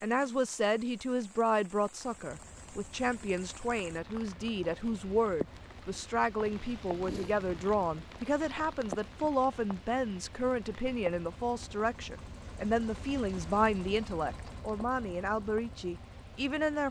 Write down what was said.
And as was said, he to his bride brought succor, with champions twain, at whose deed, at whose word, the straggling people were together drawn, because it happens that full often bends current opinion in the false direction, and then the feelings bind the intellect. Ormani and Alberici, even in their